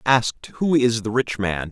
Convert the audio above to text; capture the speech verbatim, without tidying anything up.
asked, "Who is the rich man?"